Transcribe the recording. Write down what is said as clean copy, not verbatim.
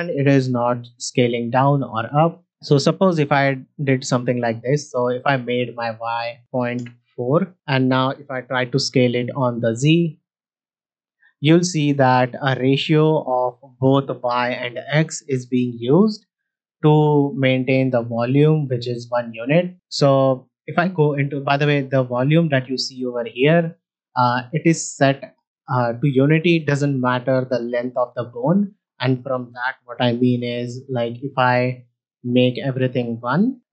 it is not scaling down or up. So suppose if I did something like this, so if I made my y 0.4 and now if I try to scale it on the z, you'll see that a ratio of both y and x is being used to maintain the volume, which is 1 unit. So if I go into, by the way, the volume that you see over here, it is set to unity. Doesn't matter the length of the bone. And from that, what I mean is, like, if I make everything 1,